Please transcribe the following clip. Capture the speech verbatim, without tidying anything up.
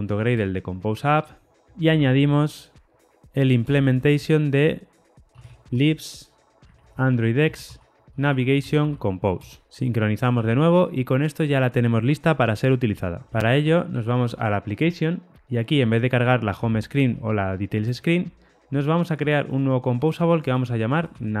.gradle de Compose App y añadimos el implementation de libs AndroidX Navigation Compose. Sincronizamos de nuevo y con esto ya la tenemos lista para ser utilizada. Para ello nos vamos a la application y aquí en vez de cargar la home screen o la details screen nos vamos a crear un nuevo composable que vamos a llamar